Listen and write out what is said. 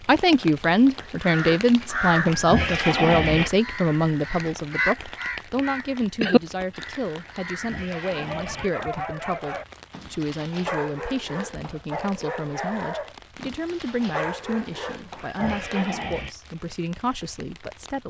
"I thank you, friend," returned David, supplying himself with his royal namesake from among the pebbles of the brook. "Though not given to the desire to kill, had you sent me away, my spirit would have been troubled." To his unusual impatience, then taking counsel from his knowledge, he determined to bring matters to an issue by unmasking his force, and proceeding cautiously but steadily.